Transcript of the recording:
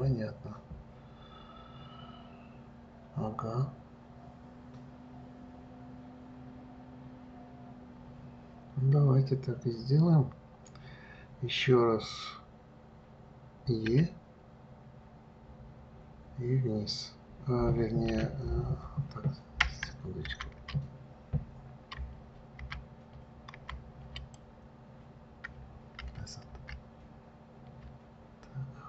Понятно. Ага. Давайте так и сделаем. Еще раз Е и вниз. Вернее, так, секундочку. Назад. Так.